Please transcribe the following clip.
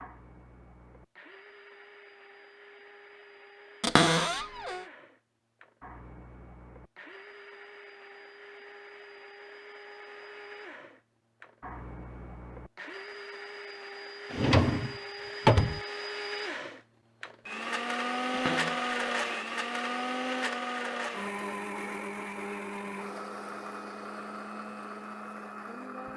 (no speech)